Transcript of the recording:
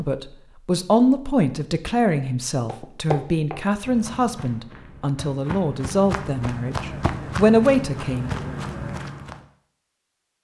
but was on the point of declaring himself to have been Catherine's husband until the law dissolved their marriage, when a waiter came.